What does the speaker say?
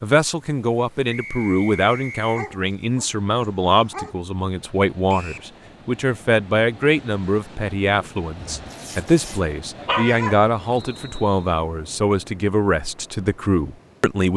A vessel can go up and into Peru without encountering insurmountable obstacles among its white waters, which are fed by a great number of petty affluents. At this place, the Jangada halted for 12 hours so as to give a rest to the crew.